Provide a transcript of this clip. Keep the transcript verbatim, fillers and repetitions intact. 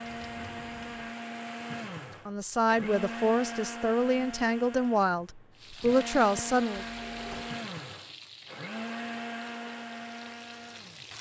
On the side where the forest is thoroughly entangled and wild, Boulatruelle suddenly